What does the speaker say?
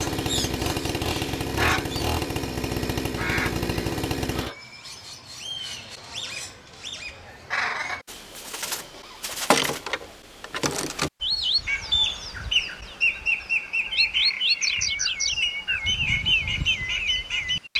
(no speech)